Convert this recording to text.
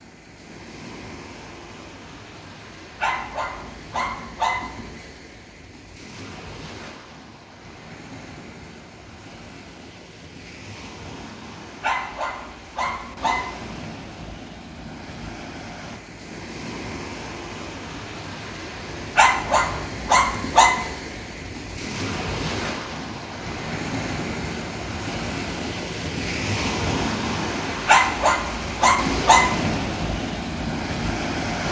(no speech)